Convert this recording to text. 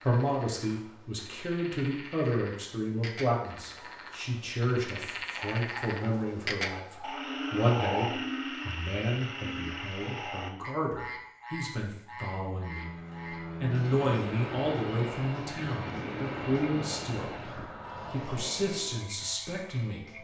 Her modesty was carried to the other extreme of blackness. She cherished a frightful memory of her life. One day, a man had beheld a garter. He's been following me and annoying me all the way from the town. But cruel still, he persists in suspecting me.